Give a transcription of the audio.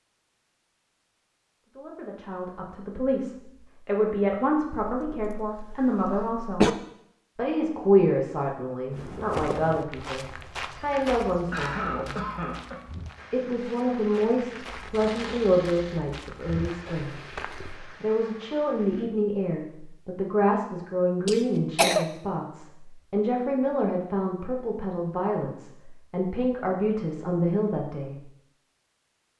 To deliver the child up to the police. It would be at once properly cared for, and the mother also. But he's queer, certainly, not like other people. Kind of unsociable. It was one of the moist, pleasantly odorous nights of early spring. There was a chill in the evening air, but the grass was growing green in shaded spots, and Geoffrey Miller had found purple-petaled violets and pink arbutus on the hill that day.